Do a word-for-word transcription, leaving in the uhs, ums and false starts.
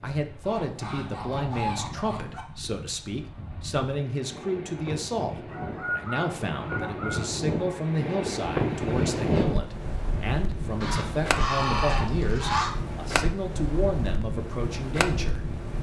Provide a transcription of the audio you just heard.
I had thought it to be the blind man's trumpet, so to speak, summoning his crew to the assault, but I now found that it was a signal from the hillside towards the hamlet, and, from its effect upon the buccaneers, a signal to warn them of approaching danger.